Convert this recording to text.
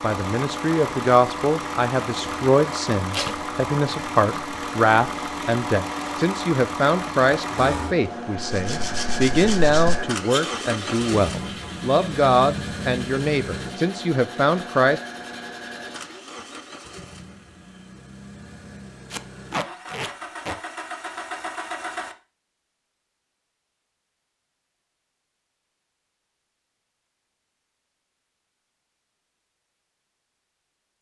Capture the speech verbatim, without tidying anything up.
By the ministry of the gospel, I have destroyed sin, heaviness of heart, wrath, and death. Since you have found Christ by faith, we say, begin now to work and do well. Love God and your neighbor. Since you have found Christ,